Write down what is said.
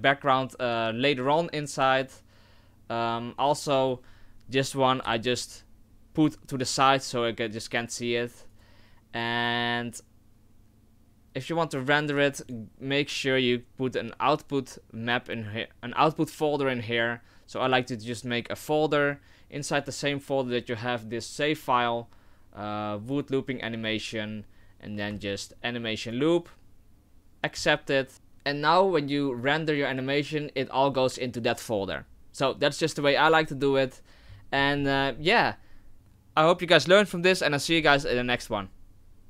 background later on inside. Also, this one I just put to the side so I just can't see it. And if you want to render it, make sure you put an output map in here, an output folder in here. So I like to just make a folder. Inside the same folder that you have this save file, wood looping animation, and then just animation loop, accept it. And now when you render your animation, it all goes into that folder. So that's just the way I like to do it. And yeah, I hope you guys learned from this, and I'll see you guys in the next one.